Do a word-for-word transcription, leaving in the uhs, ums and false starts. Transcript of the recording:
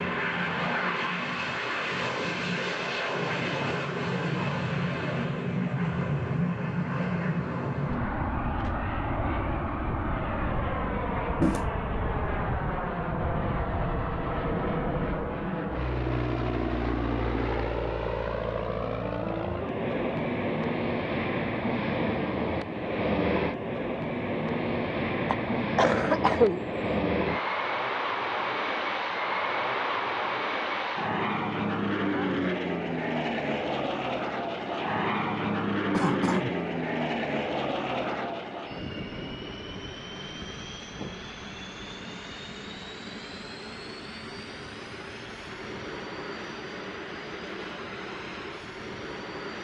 (no speech)